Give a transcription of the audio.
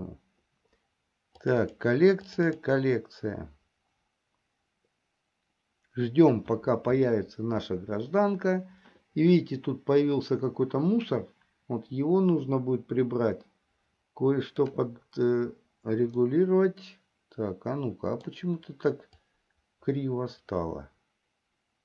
Так, коллекция. Ждем, пока появится наша гражданка. И видите, тут появился какой-то мусор. Вот его нужно будет прибрать. Кое-что подрегулировать. Так, а ну-ка, а почему-то так криво стало?